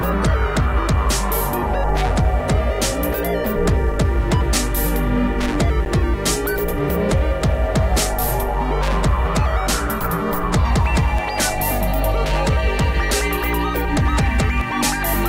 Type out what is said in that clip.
(no speech)